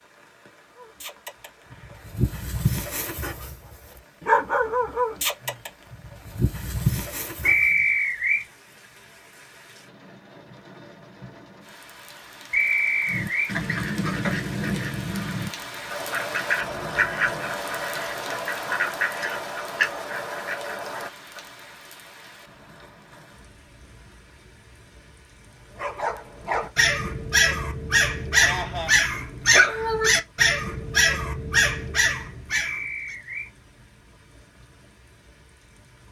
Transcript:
(no speech)